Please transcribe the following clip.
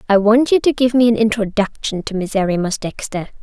I want you to give me an introduction to Miserrimus Dexter.